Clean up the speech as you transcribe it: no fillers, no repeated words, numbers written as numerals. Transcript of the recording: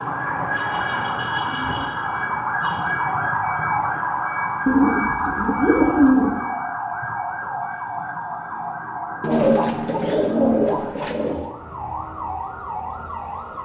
(no speech)